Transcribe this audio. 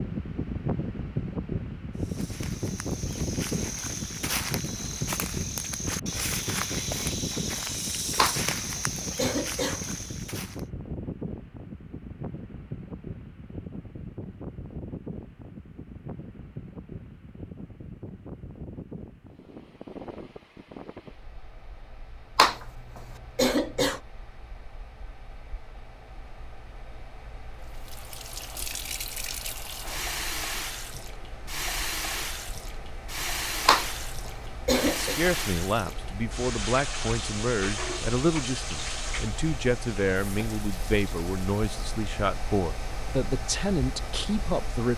Scarcely elapsed before the black points emerged at a little distance, and 2 jets of air mingled with vapor were noiselessly shot forth. That the tenant keep up the